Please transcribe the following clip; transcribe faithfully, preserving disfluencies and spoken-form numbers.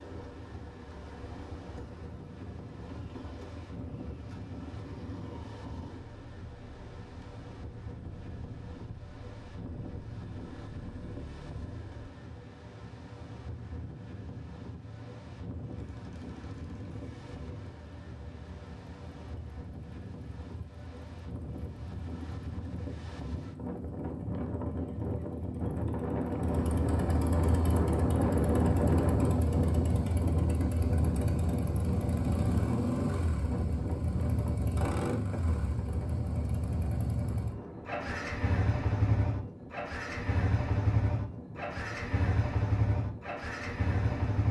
(no speech)